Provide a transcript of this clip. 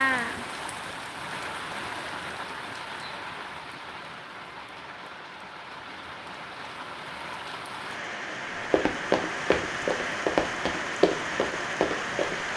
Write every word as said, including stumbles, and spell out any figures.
(no speech)